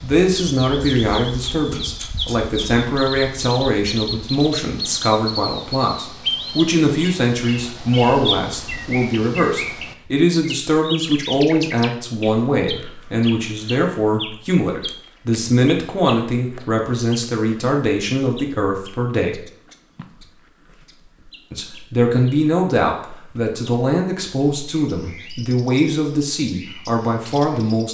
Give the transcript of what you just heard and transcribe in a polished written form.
This is not a periodic disturbance, like the temporary acceleration of its motion discovered by Laplace, which in a few centuries, more or less, will be reversed. It is a disturbance which always acts one way, and which is therefore cumulative. This minute quantity represents the retardation of the Earth per day. There can be no doubt that to the land exposed to them, the waves of the sea are by far the most